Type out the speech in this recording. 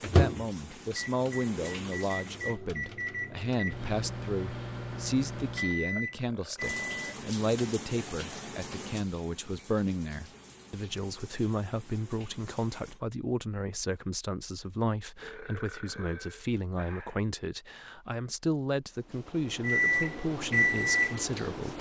At that moment the small window in the lodge opened. A hand passed through, seized the key and the candlestick, and lighted the taper at the candle which was burning there. Individuals with whom I have been brought in contact by the ordinary circumstances of life, and with whose modes of feeling I am acquainted, I am still led to the conclusion that the proportion is considerable.